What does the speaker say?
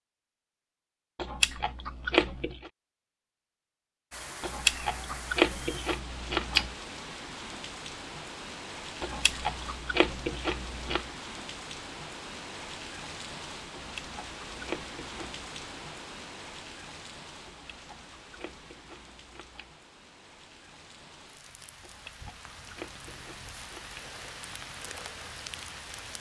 (no speech)